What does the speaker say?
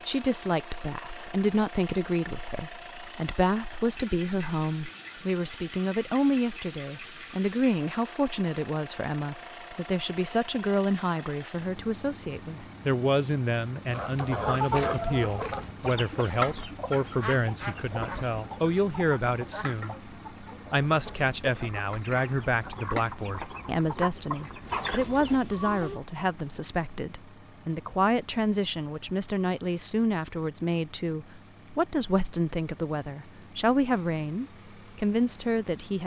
She disliked Bath, and did not think it agreed with her, and Bath was to be her home. We were speaking of it only yesterday, and agreeing how fortunate it was for Emma that there should be such a girl in Highbury for her to associate with. There was in them an undefinable appeal, whether for help or forbearance he could not tell. "Oh, you'll hear about it soon. I must catch Effie now and drag her back to the blackboard." Emma's destiny, but it was not desirable to have them suspected, and the quiet transition which Mr. Knightley soon afterwards made to "What does Weston think of the weather? Shall we have rain?" convinced her that he